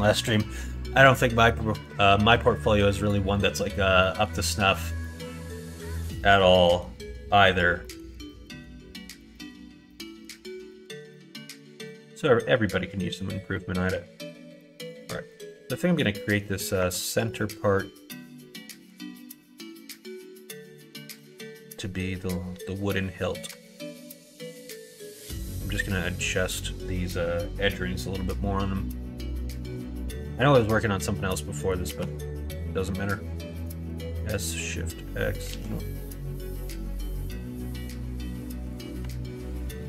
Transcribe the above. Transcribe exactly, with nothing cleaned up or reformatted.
last stream. I don't think my uh, my portfolio is really one that's like uh, up to snuff at all either. So everybody can use some improvement on it. All right, so I think I'm going to create this uh, center part to be the the wooden hilt. I'm just going to adjust these uh, edge rings a little bit more on them. I know I was working on something else before this, but it doesn't matter. S, Shift, X.